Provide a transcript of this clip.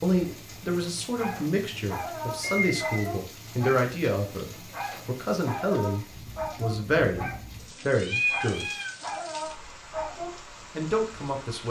Only there was a sort of mixture of Sunday school book in their idea of her, for Cousin Helen was very, very good. And don't come up this way.